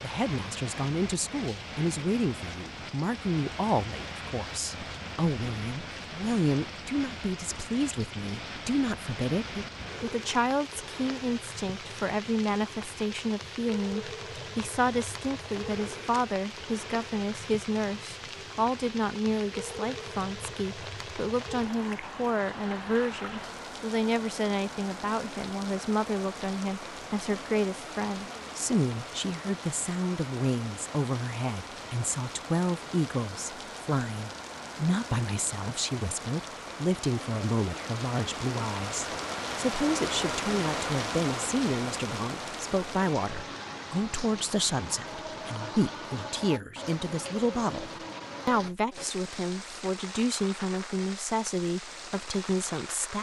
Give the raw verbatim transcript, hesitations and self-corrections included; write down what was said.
The headmaster's gone into school and is waiting for you, marking you all late, of course. Oh, William, William, do not be displeased with me. Do not forbid it. With a child's keen instinct for every manifestation of feeling, he saw distinctly that his father, his governess, his nurse, all did not merely dislike Vronsky, but looked on him with horror and aversion, though they never said anything about him, while his mother looked on him as her greatest friend. Soon she heard the sound of wings over her head and saw twelve eagles flying. "Not by myself," she whispered, lifting for a moment her large blue eyes. "Suppose it should turn out to have been a senior, Mister Bond," spoke Bywater. "Go towards the sunset and weep your tears into this little bottle." Now vexed with him for deducing from it the necessity of taking some step